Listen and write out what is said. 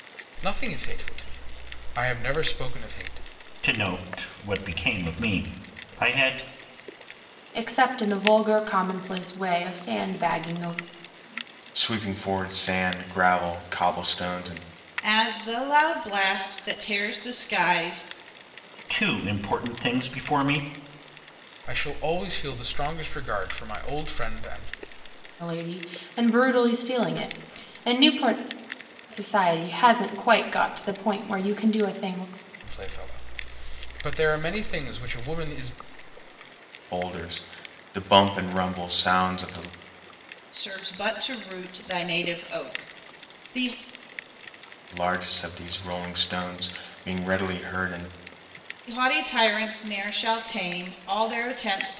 Nothing is hateful to me. I have never spoken of hate. To note what became of me, I had... Except in the vulgar, commonplace way of sandbagging them. Sweeping forward sand, gravel, cobblestones, and... As the loud blast that tears the skies. 2 important things before me. I shall always feel the strongest regard for my old friend and... lady, and brutally stealing it. And Newport society hasn't quite got to the point where you can do a thing... Playfellow. But there are many things which a woman is... Boulders, the bump and rumble sounds of the... Serves but to root thy native oak. The largest of these rolling stones being readily heard and... Haughty tyrants ne'er shall tame all their attempts